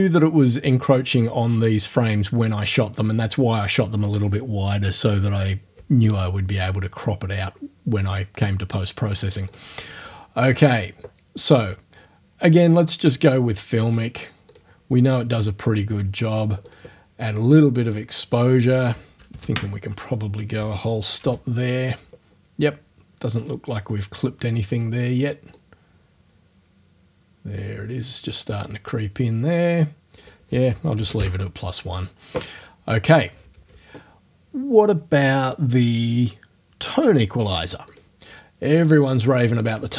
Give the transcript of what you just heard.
that it was encroaching on these frames when I shot them, and that's why I shot them a little bit wider, so that I knew I would be able to crop it out when I came to post-processing. Okay, so again, let's just go with Filmic. We know it does a pretty good job. Add a little bit of exposure. Thinking we can probably go a whole stop there. Yep, doesn't look like we've clipped anything there yet. There it is, just starting to creep in there. Yeah, I'll just leave it at +1. Okay, what about the tone equalizer? Everyone's raving about the